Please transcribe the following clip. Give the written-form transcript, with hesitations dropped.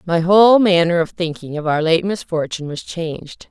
My whole manner of thinking of our late misfortune was changed.